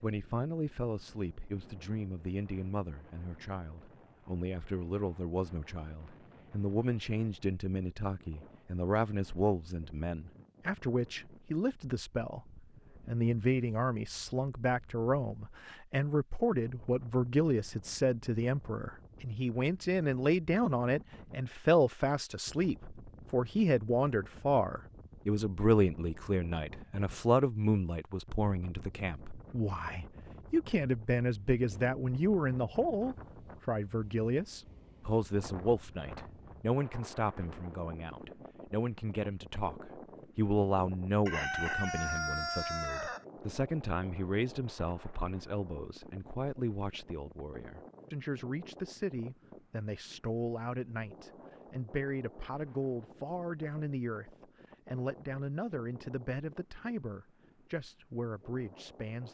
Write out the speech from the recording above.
When he finally fell asleep, it was to dream of the Indian mother and her child. Only after a little there was no child, and the woman changed into Minitaki, and the ravenous wolves into men. After which, he lifted the spell, and the invading army slunk back to Rome, and reported what Virgilius had said to the emperor. And he went in and laid down on it, and fell fast asleep, for he had wandered far. It was a brilliantly clear night, and a flood of moonlight was pouring into the camp. "Why, you can't have been as big as that when you were in the hole," cried Virgilius. "Calls this a wolf night. No one can stop him from going out. No one can get him to talk. He will allow no one to accompany him when in such a mood." The second time he raised himself upon his elbows and quietly watched the old warrior. Messengers reached the city, then they stole out at night, and buried a pot of gold far down in the earth, and let down another into the bed of the Tiber, just where a bridge spans